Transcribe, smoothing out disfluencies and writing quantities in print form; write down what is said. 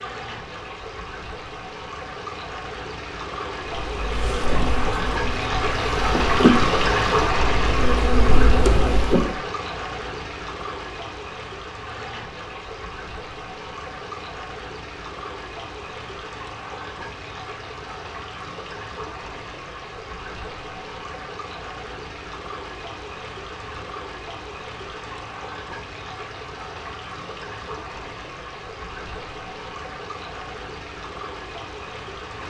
(no speech)